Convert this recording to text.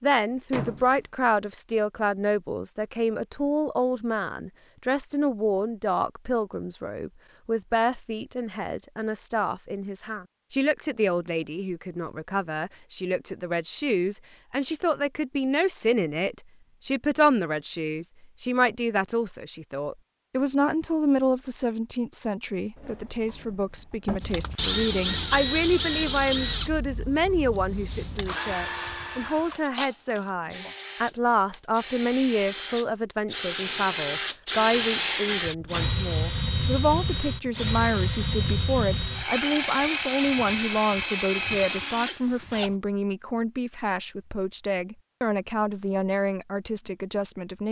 Then, through the bright crowd of steel-clad nobles there came a tall old man, dressed in a worn, dark pilgrim's robe, with bare feet and head, and a staff in his hand. She looked at the old lady who could not recover, she looked at the red shoes, and she thought there could be no sin in it. She had put on the red shoes. She might do that also, she thought. It was not until the middle of the 17th century that the taste for books became a taste for reading. I really believe I am as good as many a one who sits in the church and holds her head so high. At last, after many years full of adventures and travel, Guy reached England once more. But of all the picture's admirers who stood before it, I believe I was the only one who longed for Boadicea to stalk from her frame bringing me corned beef hash with poached egg, or an account of the unerring artistic adjustment of nature.